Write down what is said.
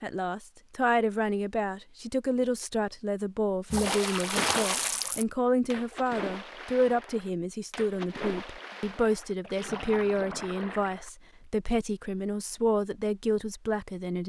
At last, tired of running about, she took a little strut leather ball from the bosom of her frock, and calling to her father, threw it up to him as he stood on the poop. He boasted of their superiority in vice. The petty criminals swore that their guilt was blacker than it